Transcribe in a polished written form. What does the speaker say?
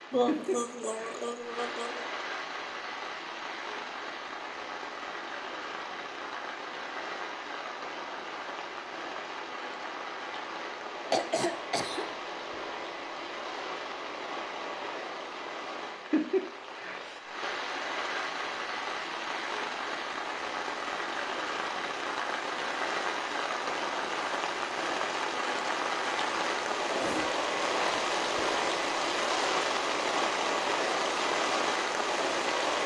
(no speech)